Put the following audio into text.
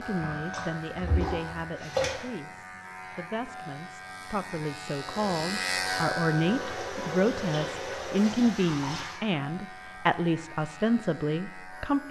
Secondly, then the everyday habit of the priest. The vestments, properly so called, are ornate, grotesque, inconvenient, and, at least ostensibly, comfortable.